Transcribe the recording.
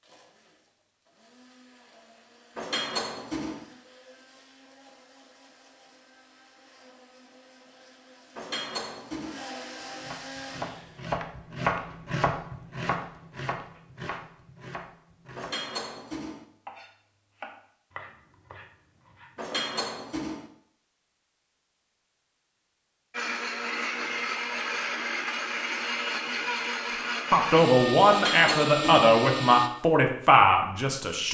Popped over one after the other with my .45 just to show